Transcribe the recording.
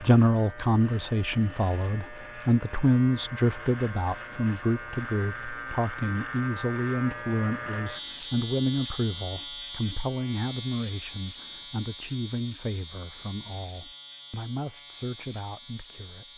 General conversation followed, and the twins drifted about from group to group, talking easily and fluently, and winning approval, compelling admiration, and achieving favor from all. I must search it out and cure it.